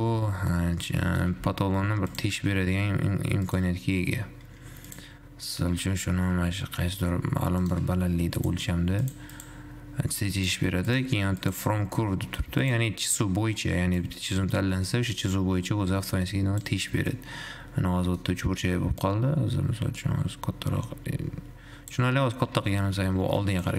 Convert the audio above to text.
Bu patolonni bir tesh beradigan imkoniyatga ega. Misol uchun shuni mana shu qaysidir ma'lum bir balandlikda o'lchamda tesh beradi. Keyin from curve turibdi, ya'ni chizuv bo'yicha, ya'ni bitta chizuv tanlansa, o'sha chizuv bo'yicha o'zi avtomatik tesh beradi. Mana hozir 3 burchak bo'lib qoldi. Hozir misol uchun kattaroq. Shuni hozir katta qilganimiz ham bu oldiga qarab